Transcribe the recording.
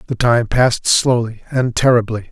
The time passed slowly and terribly.